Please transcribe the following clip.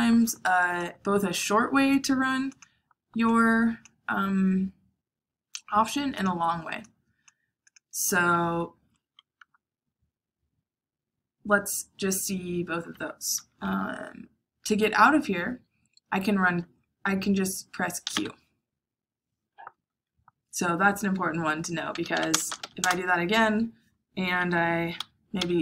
sometimes both a short way to run your option and a long way. So let's just see both of those. To get out of here, I can just press Q. So that's an important one to know, because if I do that again and I maybe